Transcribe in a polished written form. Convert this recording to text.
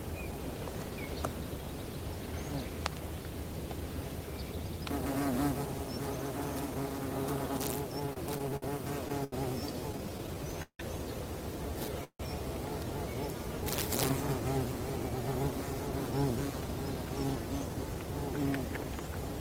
(no speech)